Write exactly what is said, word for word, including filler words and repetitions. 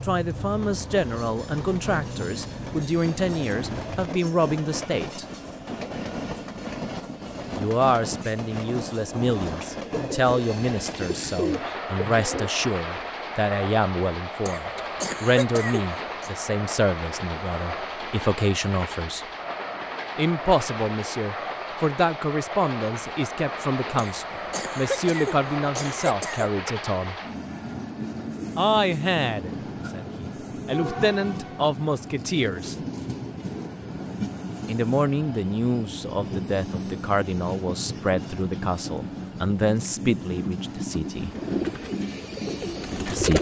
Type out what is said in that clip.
Try the famous general and contractors who during ten years have been robbing the state. You are spending useless millions. Tell your ministers so, and rest assured that I am well informed. Render me the same service, my brother, if occasion offers. Impossible, monsieur, for that correspondence is kept from the council. Monsieur le Cardinal himself carries it on. I had, said he, a lieutenant of musketeers. In the morning the news of the death of the cardinal was spread through the castle, and thence speedily reached the city. The city